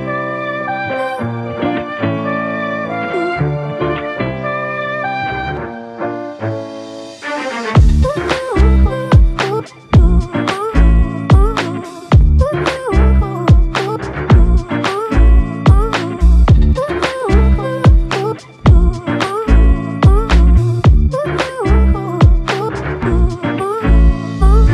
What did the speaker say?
(no speech)